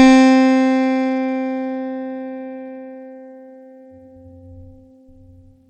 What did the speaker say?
(no speech)